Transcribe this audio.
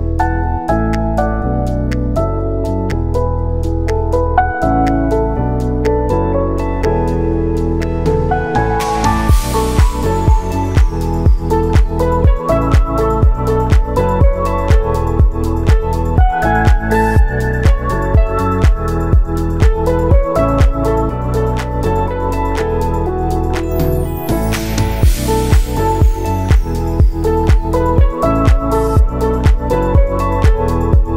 (no speech)